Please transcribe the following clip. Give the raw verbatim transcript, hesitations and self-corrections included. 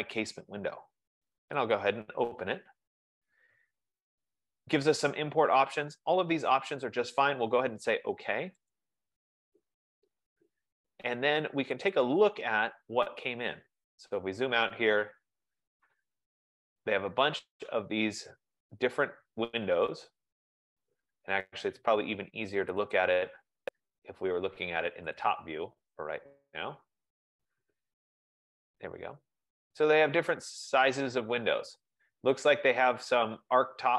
casement window. And I'll go ahead and open it. Gives us some import options. All of these options are just fine. We'll go ahead and say okay. And then we can take a look at what came in. So if we zoom out here, they have a bunch of these different windows. And actually, it's probably even easier to look at it if we were looking at it in the top view for right now. There we go. So they have different sizes of windows. Looks like they have some arc top